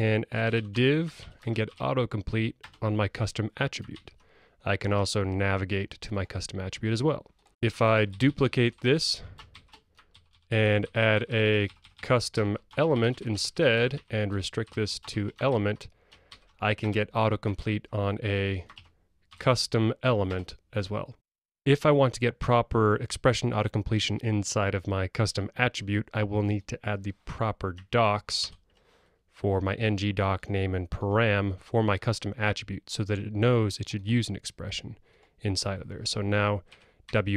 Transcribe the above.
and add a div and get autocomplete on my custom attribute. I can also navigate to my custom attribute as well. If I duplicate this and add a custom element instead and restrict this to element, I can get autocomplete on a custom element as well. If I want to get proper expression autocompletion inside of my custom attribute, I will need to add the proper docs for my ng doc name and param for my custom attribute so that it knows it should use an expression inside of there. So now